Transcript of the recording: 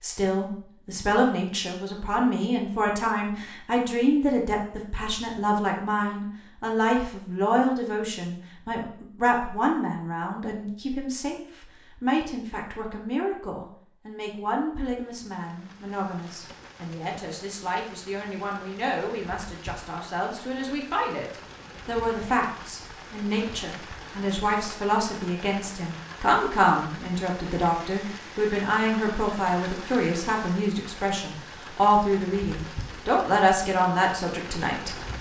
Still the spell of Nature was upon me, and for a time I dreamed that a depth of passionate love like mine, a life of loyal devotion, might wrap one man round and keep him safe, might, in fact, work a miracle, and make one polygamous man monogamous." "And yet, as this life is the only one we know, we must adjust ourselves to it as we find it." There were the facts, and Nature, and his wife's philosophy against him. "Come, come," interrupted the doctor, who had been eyeing her profile with a curious, half amused expression all through the reading. "Don't let us get on that subject to night.